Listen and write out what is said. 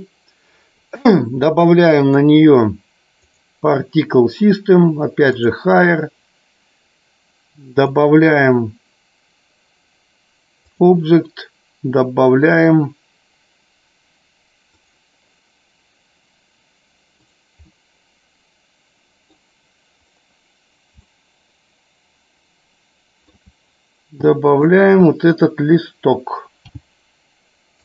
Добавляем на нее Particle System, опять же Higher. Добавляем Object, добавляем вот этот листок.